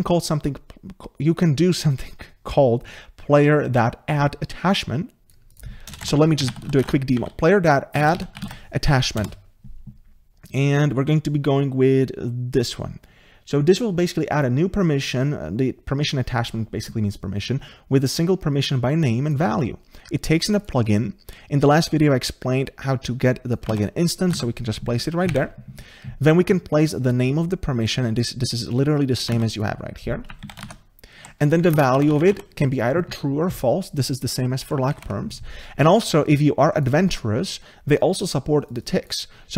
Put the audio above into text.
do something called player.add_attachment. So let me just do a quick demo. Player.add_attachment. And we're going to be going with this one. So this will basically add a new permission. The permission attachment basically means permission with a single permission by name and value. It takes in a plugin. In the last video, I explained how to get the plugin instance, so we can just place it right there. Then we can place the name of the permission, and this is literally the same as you have right here. And then the value of it can be either true or false. This is the same as for lock perms. And also, if you are adventurous, they also support the ticks. So